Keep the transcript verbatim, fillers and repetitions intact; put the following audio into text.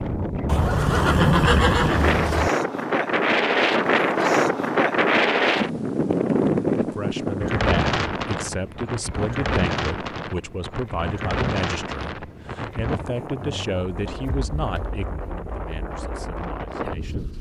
Freshmen of the bathroom accepted a splendid banquet, which was provided by the magistrate, and affected to show that he was not ignorant of the manners of civilized nations.